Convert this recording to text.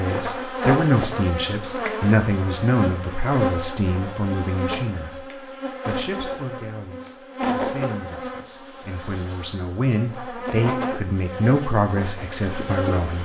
periods, there were no steamships, nothing was known of the powerless steam for moving machinery. The ships were galleys, or sailing vessels, and when there was no wind, they could make no progress except by rowing.